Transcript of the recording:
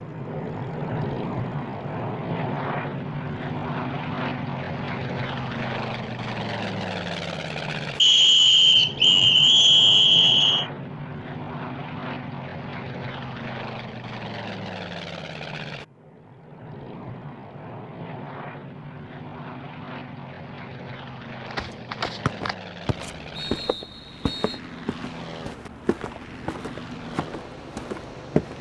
(no speech)